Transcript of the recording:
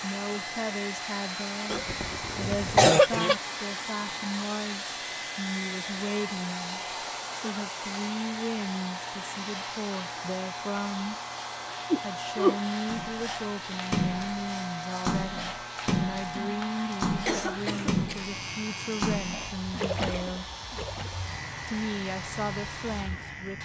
No feathers had they, but as they thought their fashion was, when he was waving them, so that 3 winds proceeded forth therefrom, had shown me through its opening many moons already, and I dreamed evil dreams of the future rent from me the veil. To me I saw their flanks ripped